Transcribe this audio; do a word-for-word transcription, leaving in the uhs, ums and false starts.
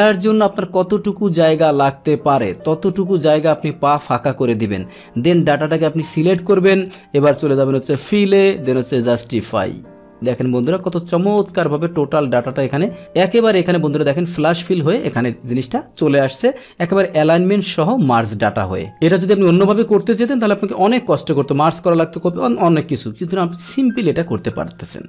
এর জন্য আপনার কতটুকু জায়গা লাগতে পারে ততটুকু জায়গা আপনি পা ফাঁকা করে দিবেন, দেন ডাটাটাকে আপনি সিলেক্ট করবেন। এবার চলে যাবেন হচ্ছে ফিলে, দেন হচ্ছে জাস্টিফাই। দেখেন বন্ধুরা কত চমৎকারভাবে টোটাল ডাটাটা এখানে একেবারে এখানে বন্ধুরা দেখেন ফ্ল্যাশ ফিল হয়ে এখানে জিনিসটা চলে আসছে একেবারে অ্যালাইনমেন্ট সহ মার্জ ডাটা হয়ে। এটা যদি আপনি অন্যভাবে করতে যেতেন তাহলে আপনাকে অনেক কষ্ট করতে, মার্জ করা লাগতো, অনেক কিছু, কিন্তু আপনি সিম্পল এটা করতে পারতেছেন।